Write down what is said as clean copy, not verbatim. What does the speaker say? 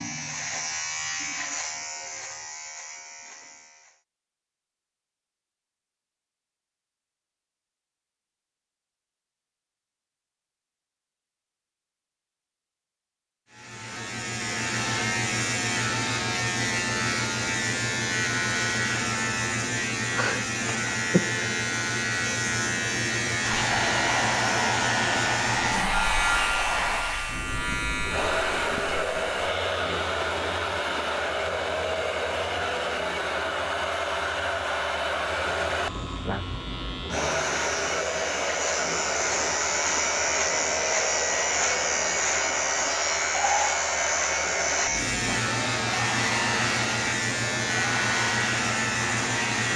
(no speech)